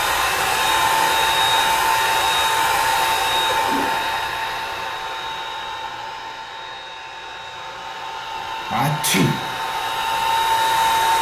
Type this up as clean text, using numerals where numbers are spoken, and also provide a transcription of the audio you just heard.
Achoo!